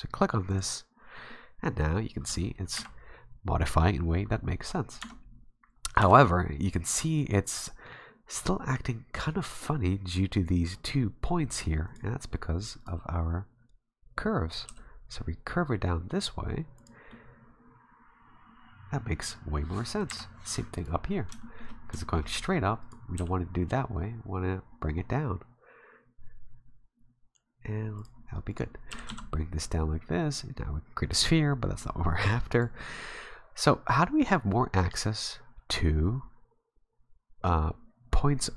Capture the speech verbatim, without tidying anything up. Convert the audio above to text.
So click on this, and now you can see it's modifying in a way that makes sense. However, you can see it's still acting kind of funny due to these two points here, and that's because of our curves. So we curve it down this way. That makes way more sense. Same thing up here, because it's going straight up. We don't want to do it that way. We want to bring it down, and that'll be good. Bring this down like this, and now we can create a sphere, but that's not what we're after. So how do we have more access to uh, points